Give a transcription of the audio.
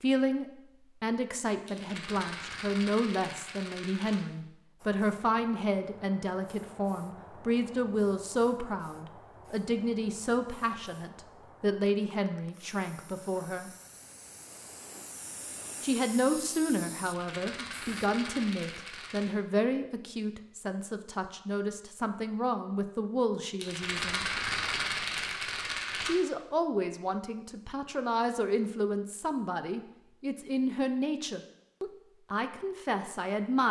Feeling and excitement had blanched her no less than Lady Henry, but her fine head and delicate form breathed a will so proud, a dignity so passionate, that Lady Henry shrank before her. She had no sooner, however, begun to knit than her very acute sense of touch noticed something wrong with the wool she was using. "She's always wanting to patronize or influence somebody. It's in her nature." "I confess I admire